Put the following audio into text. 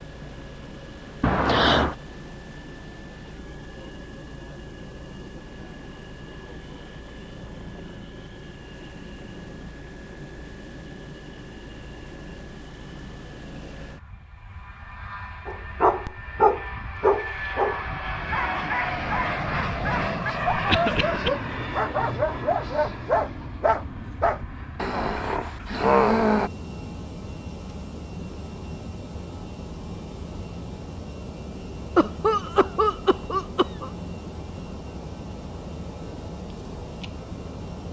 (no speech)